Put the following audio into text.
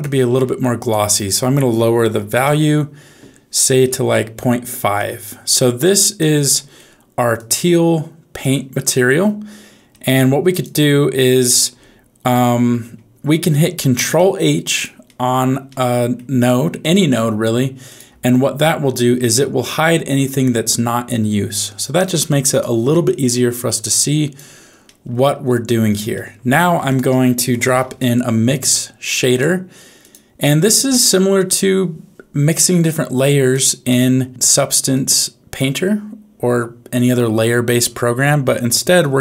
to be a little bit more glossy. So I'm going to lower the value, say to like 0.5. So this is our teal paint material. And what we could do is we can hit Control H on a node, any node really. And what that will do is it will hide anything that's not in use. So that just makes it a little bit easier for us to see what we're doing here. Now I'm going to drop in a mix shader. And this is similar to mixing different layers in Substance Painter or any other layer-based program, but instead we're